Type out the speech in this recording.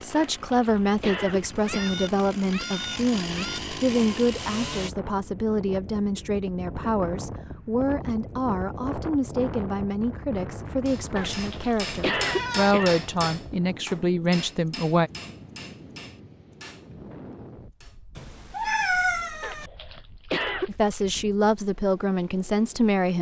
Such clever methods of expressing the development of feeling, giving good actors the possibility of demonstrating their powers, were and are often mistaken by many critics for the expression of character. Railroad time inexorably wrenched them away. Confesses she loves the pilgrim and consents to marry him.